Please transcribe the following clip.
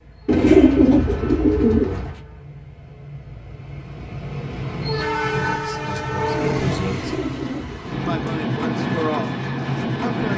Let's just go to the result. My money once for all. How can I